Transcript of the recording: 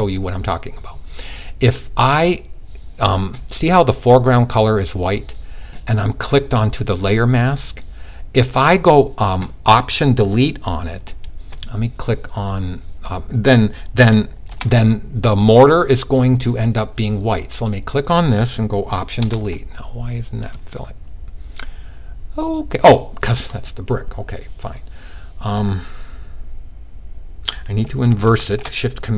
show you what I'm talking about. If I see how the foreground color is white and I'm clicked onto the layer mask, if I go Option Delete on it, let me click on then the mortar is going to end up being white. So let me click on this and go Option Delete. Now why isn't that filling? Okay, oh, because that's the brick. Okay, fine. I need to inverse it, Shift Command